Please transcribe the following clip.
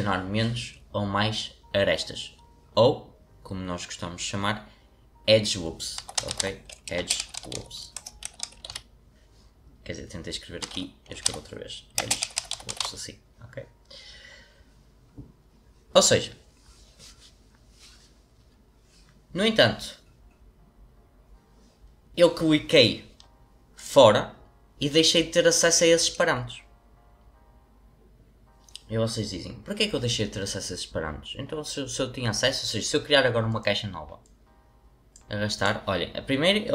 adicionar menos ou mais arestas, ou, como nós gostamos de chamar, edge whoops, ok? Edge whoops. Quer dizer, tentei escrever aqui, eu escrevo outra vez, edge whoops, assim, ok? Ou seja, no entanto, eu cliquei fora e deixei de ter acesso a esses parâmetros. E vocês dizem, porquê é que eu deixei de ter acesso a esses parâmetros? Então se eu tinha acesso, ou seja, se eu criar agora uma caixa nova, arrastar, olhem, a primeira